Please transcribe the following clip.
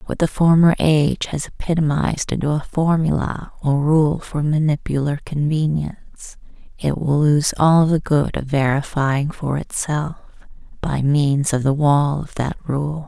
what the former age has epitomized into a formula or rule for manipular convenience, it will lose all the good of verifying for itself by means of the wall of that rule.